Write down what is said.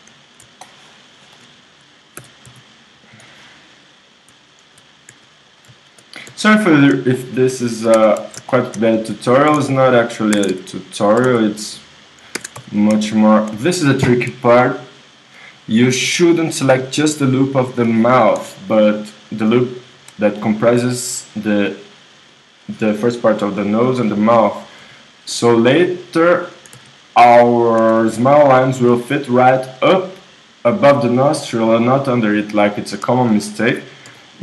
Sorry if this is a quite bad tutorial. It's not actually a tutorial, it's much more. This is a tricky part. You shouldn't select just the loop of the mouth, but the loop that comprises the first part of the nose and the mouth. So later our smile lines will fit right up above the nostril and not under it, like it's a common mistake.